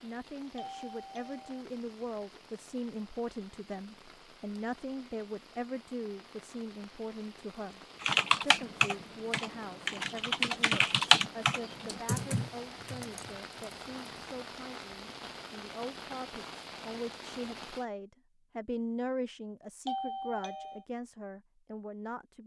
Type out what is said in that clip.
Nothing that she would ever do in the world would seem important to them, and nothing they would ever do would seem important to her. Differently toward the house and everything in it, as if the battered old furniture that soothed so kindly, and the old carpets on which she had played, had been nourishing a secret grudge against her and were not to